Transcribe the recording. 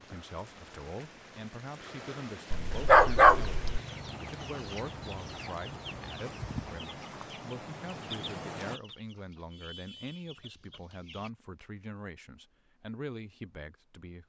himself, after all, and perhaps he could understand both sensibilities. It were worth while to try, he added, grimly. But he had breathed the air of England longer than any of his people had done for 3 generations, and really he begged to be